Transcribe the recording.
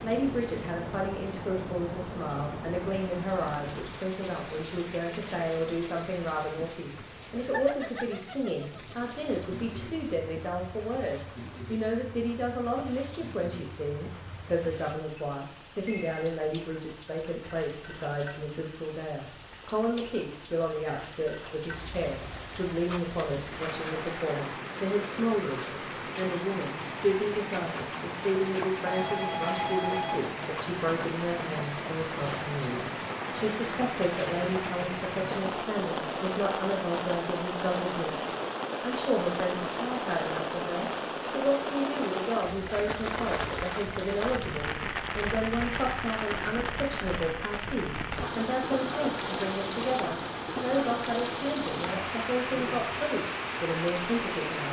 Lady Bridget had a funny, inscrutable little smile, and a gleam in her eyes which twinkled up when she was going to say or do something rather naughty. And if it wasn't for Biddy's singing, our dinners would be too deadly dull for words. You know that Biddy does a lot of mischief when she sings, said the governor's wife, sitting down in Lady Bridget's vacant place beside Mrs. Kildare. Colin McKeith, still on the outskirts with his chair, stood leaning upon it, watching the performance. Then it smouldered, and a woman, stooping beside it, was feeding it with branches of brushwood and sticks that she broke in her hands from across her knees. She suspected that Lady Tully's affectionate family was not unadulterated with selfishness. I'm sure her friends have tried hard enough with her, but what can you do with a girl who throws herself at the heads of ineligibles, and when one trots out an unexceptionable parti, and does one's best to bring them together, goes off at a tangent and lets the whole thing drop through in a more tentative manner?